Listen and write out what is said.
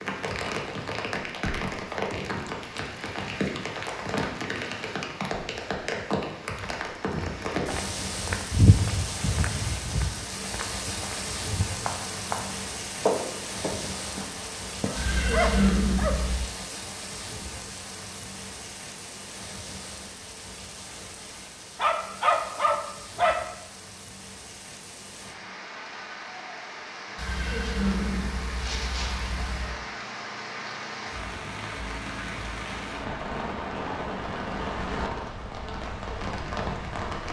(no speech)